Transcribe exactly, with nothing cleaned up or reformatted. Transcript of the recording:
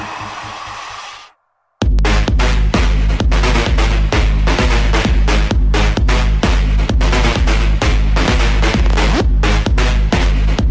(no speech)